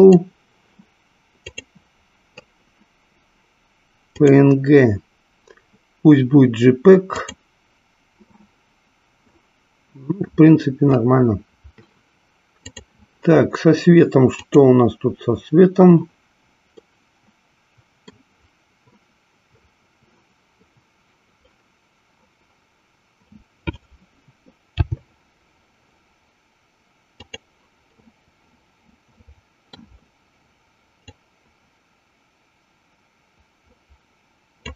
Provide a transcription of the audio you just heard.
PNG. Пусть будет JPEG. В принципе, нормально. Так, со светом. Что у нас тут со светом?